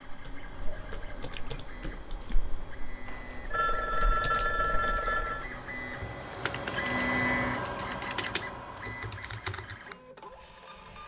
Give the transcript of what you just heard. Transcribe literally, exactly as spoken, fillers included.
(no speech)